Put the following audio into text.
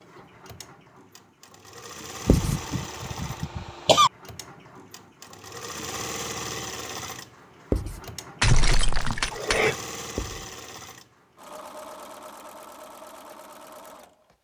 (no speech)